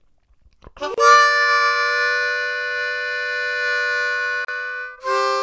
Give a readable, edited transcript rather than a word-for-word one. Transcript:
(no speech)